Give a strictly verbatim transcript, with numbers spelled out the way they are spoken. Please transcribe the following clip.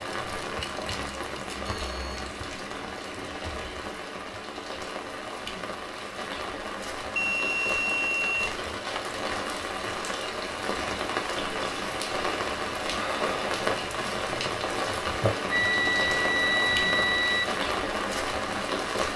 (no speech)